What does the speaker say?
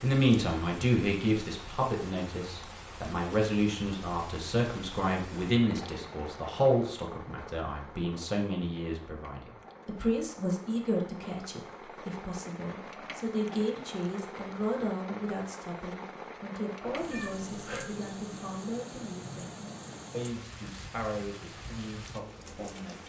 In the meantime, I do here give this public notice that my resolutions are to circumscribe within this discourse the whole stock of matter I have been so many years providing. The priest was eager to catch it, if possible, so they gave chase and rode on without stopping until all the horses began to founder beneath them. Babes whose sparrows with clean topped corn necks